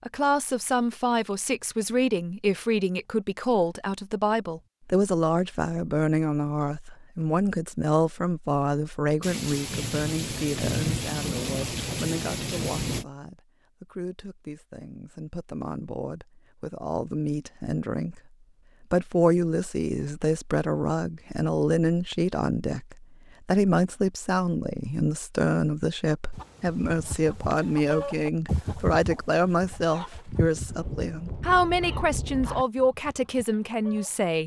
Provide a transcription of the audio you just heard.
A class of some 5 or 6 was reading, if reading it could be called, out of the Bible. There was a large fire burning on the hearth, and one could smell from far the fragrant reek of burning cedar and sandalwood. When they got to the waterside, the crew took these things and put them on board, with all the meat and drink. But for Ulysses they spread a rug and a linen sheet on deck, that he might sleep soundly in the stern of the ship. Have mercy upon me, O king, for I declare myself your suppliant. How many questions of your catechism can you say?